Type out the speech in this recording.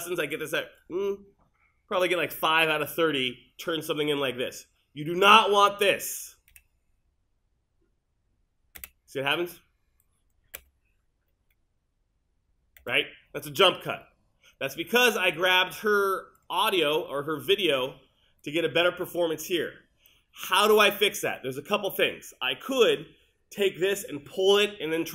lessons, I get this at probably get like 5 out of 30, turn something in like this. You do not want this. See what happens? Right? That's a jump cut. That's because I grabbed her audio or her video to get a better performance here. How do I fix that? There's a couple things. I could take this and pull it and then try